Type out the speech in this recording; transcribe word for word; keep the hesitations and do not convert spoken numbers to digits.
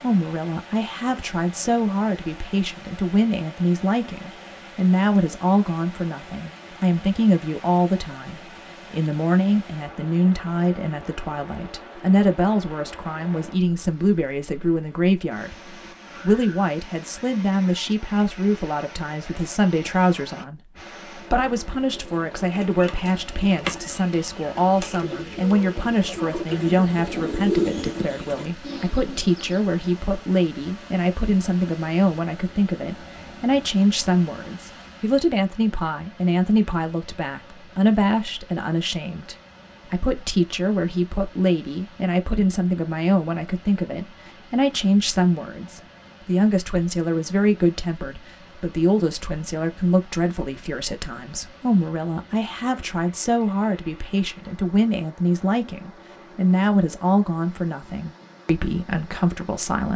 Oh, Marilla, I have tried so hard to be patient and to win Anthony's liking, and now it has all gone for nothing. I am thinking of you all the time, in the morning and at the noontide and at the twilight. Annetta Bell's worst crime was eating some blueberries that grew in the graveyard. Willie White had slid down the sheep house roof a lot of times with his Sunday trousers on. But I was punished for it because I had to wear patched pants to Sunday school all summer. And when you're punished for a thing, you don't have to repent of it, declared Willie. I put teacher where he put lady, and I put in something of my own when I could think of it, and I changed some words. He looked at Anthony Pye, and Anthony Pye looked back, unabashed and unashamed. I put teacher where he put lady, and I put in something of my own when I could think of it, and I changed some words. The youngest twin sailor was very good-tempered, but the oldest twin sailor can look dreadfully fierce at times. Oh, Marilla, I have tried so hard to be patient and to win Anthony's liking, and now it has all gone for nothing. Creepy, uncomfortable silence.